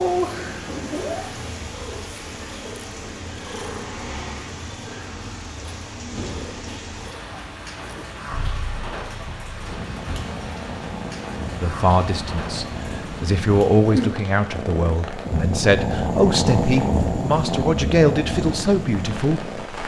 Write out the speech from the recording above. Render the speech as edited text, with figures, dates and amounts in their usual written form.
The far distance, as if you were always looking out at the world, and said, "Oh, Steppy, Master Roger Gale did fiddle so beautiful."